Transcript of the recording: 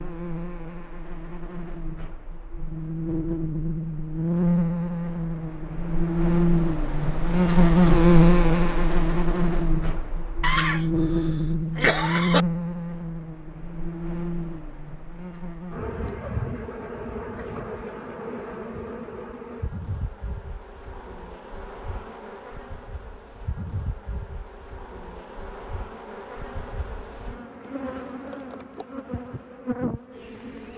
(no speech)